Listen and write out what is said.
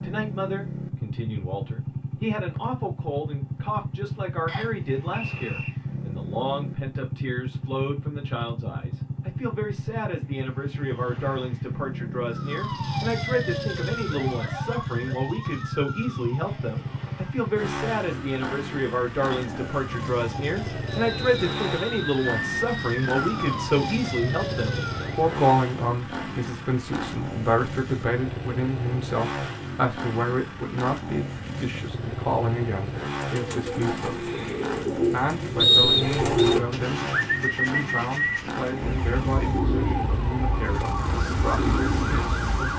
Tonight, Mother, continued Walter, he had an awful cold and coughed just like our Harry did last year. And the long pent-up tears flowed from the child's eyes. I feel very sad as the anniversary of our darling's departure draws near, and I dread to think of any little ones suffering while we could so easily help them. I feel very sad as the anniversary of our darling's departure draws near, and I dread to think of any little ones suffering while we could so easily help them. Before going on, Mrs. Bensusan, the barrister debated within himself as to whether it would not be judicious to call him again, if his views and by telling him the evidence which had been found, played and thereby including the material, the prosecutor